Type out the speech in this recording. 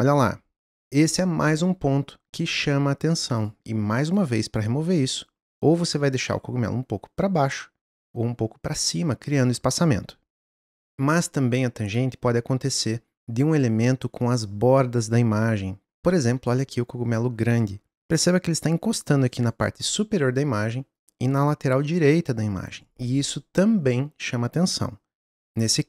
Olha lá, esse é mais um ponto que chama a atenção. E mais uma vez, para remover isso, ou você vai deixar o cogumelo um pouco para baixo, ou um pouco para cima, criando espaçamento. Mas também a tangente pode acontecer de um elemento com as bordas da imagem. Por exemplo, olha aqui o cogumelo grande. Perceba que ele está encostando aqui na parte superior da imagem e na lateral direita da imagem. E isso também chama atenção. Nesse